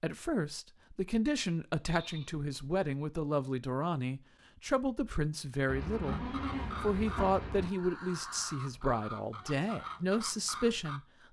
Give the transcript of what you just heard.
At first, the condition attaching to his wedding with the lovely Dorani troubled the prince very little, for he thought that he would at least see his bride all day. No suspicion